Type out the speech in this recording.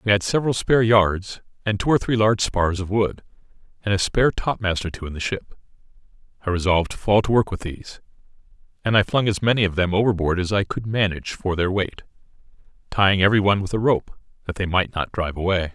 We had several spare yards and 2 or 3 large spars of wood, and a spare topmast or 2 in the ship. I resolved to fall to work with these, and I flung as many of them overboard as I could manage for their weight, tying every one with a rope, that they might not drive away.